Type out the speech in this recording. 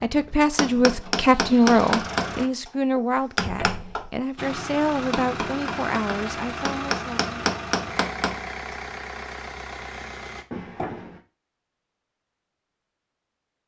I took passage with Captain Rowe in the schooner Wildcat, and after a sail of about 24 hours, I found myself